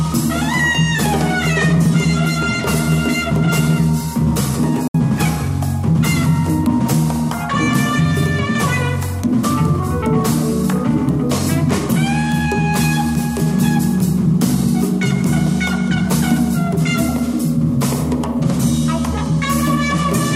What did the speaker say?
(no speech)